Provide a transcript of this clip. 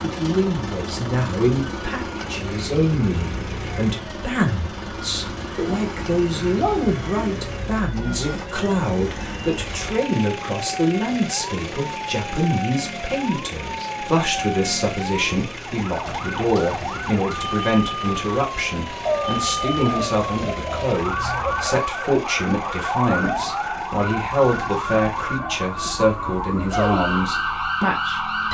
green was now in patches only, and bands, like those long bright bands of cloud that trail across the landscape of Japanese painters. Flushed with this supposition, he locked the door in order to prevent interruption, and stealing himself under the clothes, set fortune at defiance, while he held the fair creature circled in his arms. Much.